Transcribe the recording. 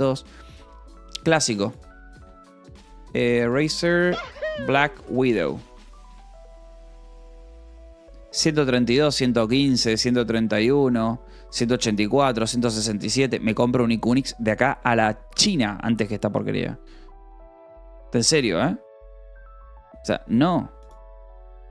2. Clásico. Razer Black Widow. 132, 115, 131, 184, 167. Me compro un Ikunix de acá a la China antes que esta porquería. En serio, ¿eh? O sea, no.